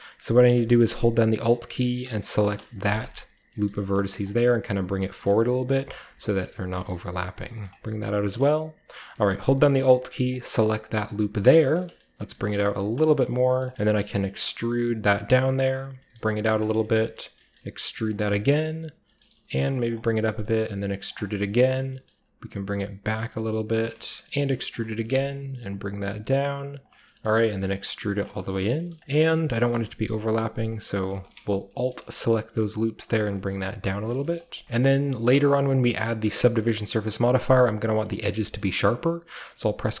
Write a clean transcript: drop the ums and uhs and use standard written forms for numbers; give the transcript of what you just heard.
So what I need to do is hold down the Alt key and select that loop of vertices there and kind of bring it forward a little bit so that they're not overlapping. Bring that out as well. All right, hold down the Alt key, select that loop there. Let's bring it out a little bit more, and then I can extrude that down there, bring it out a little bit, extrude that again, and maybe bring it up a bit and then extrude it again. We can bring it back a little bit and extrude it again and bring that down. All right, and then extrude it all the way in. And I don't want it to be overlapping, so we'll Alt select those loops there and bring that down a little bit. And then later on when we add the subdivision surface modifier, I'm gonna want the edges to be sharper. So I'll press